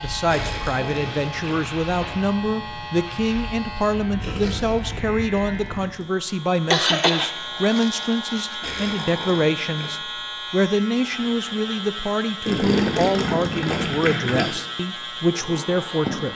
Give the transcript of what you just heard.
Besides private adventurers without number, the king and parliament themselves carried on the controversy by messages, remonstrances, and declarations, where the nation was really the party to whom all arguments were addressed, which was therefore true.